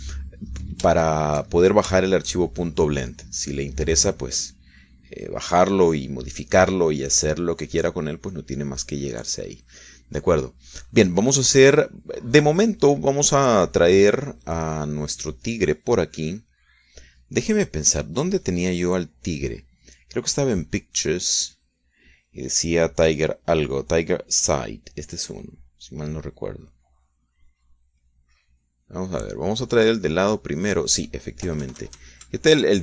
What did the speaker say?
para poder bajar el archivo .blend. Si le interesa, pues bajarlo y modificarlo y hacer lo que quiera con él, pues no tiene más que llegarse ahí. ¿De acuerdo? Bien, vamos a hacer, de momento vamos a traer a nuestro tigre por aquí. Déjeme pensar, ¿dónde tenía yo al tigre? Creo que estaba en Pictures y decía Tiger algo, Tiger Side. Este es uno, si mal no recuerdo. Vamos a ver, vamos a traer el de lado primero. Sí, efectivamente. Este es el